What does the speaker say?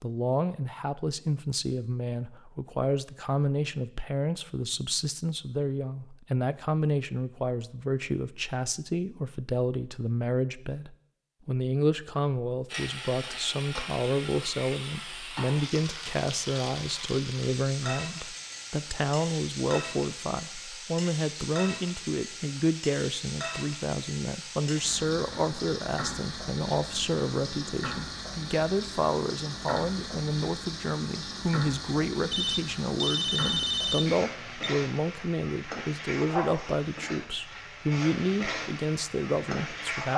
The long and hapless infancy of man requires the combination of parents for the subsistence of their young, and that combination requires the virtue of chastity or fidelity to the marriage bed. When the English Commonwealth was brought to some tolerable settlement, men began to cast their eyes toward the neighboring island. The town was well fortified. Ormond had thrown into it a good garrison of 3,000 men, under Sir Arthur Aston, an officer of reputation. He gathered followers in Holland and the north of Germany, whom his great reputation allured to him. Dundalk, where Monk commanded, was delivered up by the troops, who mutinied against their governor.